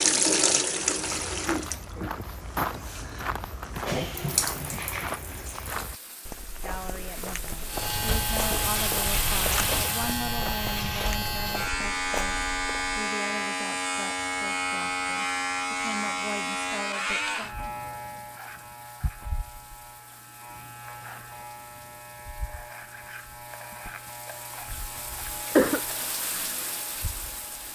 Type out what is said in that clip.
Gallery at midnight. There was no audible reply, but one little hand involuntarily pressed hers, where the other was outstretched towards Jasper, who came up white and startled but shy.